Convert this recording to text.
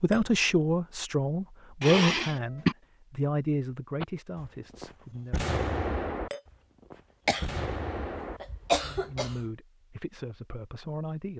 Without a sure, strong, well-knit hand, the ideas of the greatest artists would never be in the mood if it serves a purpose or an ideal.